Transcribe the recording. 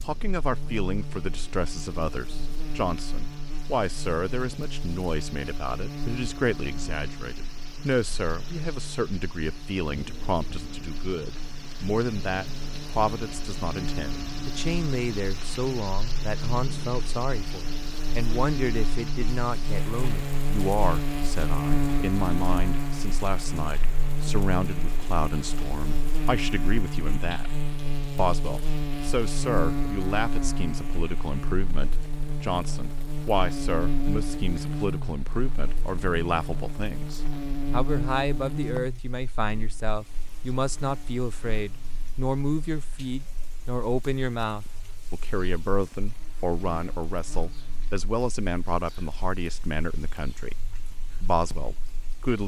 Talking of our feeling for the distresses of others. Johnson. Why, sir, there is much noise made about it, but it is greatly exaggerated. No, sir, we have a certain degree of feeling to prompt us to do good. More than that, Providence does not intend. The chain lay there so long that Hans felt sorry for it, and wondered if it did not get lonely. You are, said I, in my mind, since last night, surrounded with cloud and storm. I should agree with you in that. Boswell. So, sir, you laugh at schemes of political improvement. Johnson. Why, sir, most schemes of political improvement are very laughable things. However high above the earth you may find yourself, you must not feel afraid, nor move your feet, nor open your mouth. Will carry a burthen, or run, or wrestle, as well as a man brought up in the hardiest manner in the country. Boswell. Good